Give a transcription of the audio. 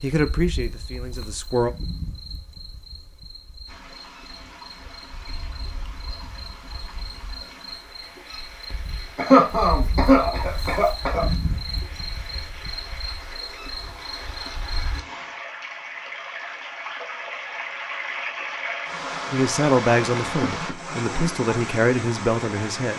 He could appreciate the feelings of the squirrel. His saddlebags on the floor, and the pistol that he carried in his belt under his head.